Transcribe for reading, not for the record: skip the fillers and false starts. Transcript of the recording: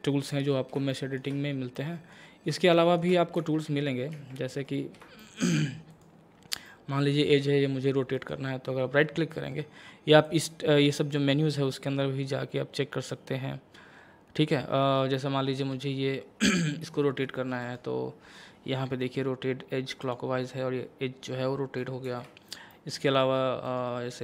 Tools हैं जो आपको मैश एडिटिंग में मिलते हैं। इसके अलावा भी आपको टूल्स मिलेंगे, जैसे कि मान लीजिए एज है, ये मुझे रोटेट करना है, तो अगर आप राइट क्लिक करेंगे या आप ये सब जो मेन्यूज़ है उसके अंदर भी जाके आप चेक कर सकते हैं। ठीक है, जैसे मान लीजिए मुझे ये इसको रोटेट करना है, तो यहाँ पे देखिए रोटेट एज क्लॉकवाइज है और ये एज जो है वो रोटेट हो गया। इसके अलावा जैसे